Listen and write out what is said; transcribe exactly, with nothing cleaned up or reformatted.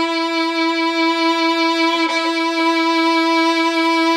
(no speech)